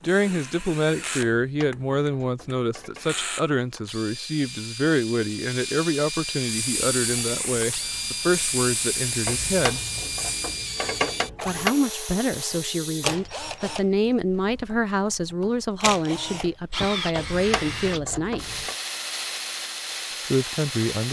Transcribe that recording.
During his diplomatic career, he had more than once noticed that such utterances were received as very witty, and at every opportunity he uttered in that way the first words that entered his head. But how much better, so she reasoned, that the name and might of her house as rulers of Holland should be upheld by a brave and fearless knight. To his country,